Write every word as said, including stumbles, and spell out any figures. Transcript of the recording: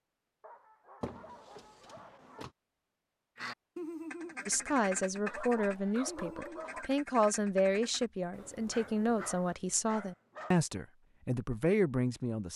Disguised as a reporter of a newspaper, Pain calls on various shipyards and taking notes on what he saw there. Master, if the purveyor brings me on the